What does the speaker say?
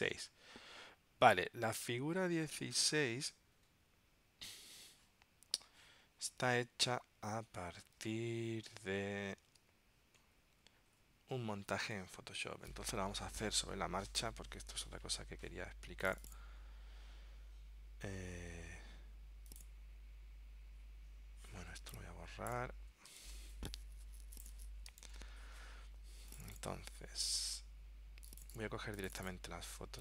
16. Vale, la figura 16 está hecha a partir de un montaje en Photoshop. Entonces lo vamos a hacer sobre la marcha porque esto es otra cosa que quería explicar. Bueno, esto lo voy a borrar. Entonces voy a coger directamente las fotos